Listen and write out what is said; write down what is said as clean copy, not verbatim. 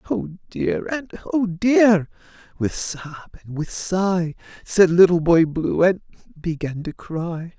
"Oh dear, and oh dear," with sob and with sigh, said Little Boy Blue, and began to cry.